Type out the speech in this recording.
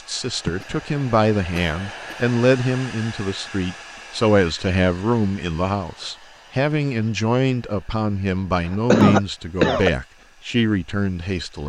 sister took him by the hand and led him into the street, so as to have room in the house. Having enjoined upon him by no means to go back, she returned hastily.